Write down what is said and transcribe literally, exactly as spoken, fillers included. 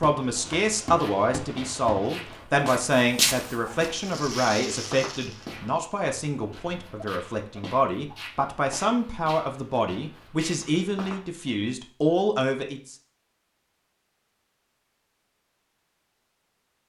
problem is scarce otherwise to be solved than by saying that the reflection of a ray is affected not by a single point of the reflecting body, but by some power of the body which is evenly diffused all over its